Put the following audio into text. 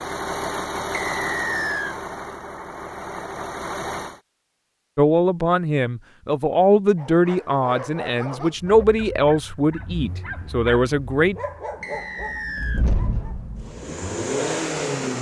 Stole upon him of all the dirty odds and ends which nobody else would eat. So there was a great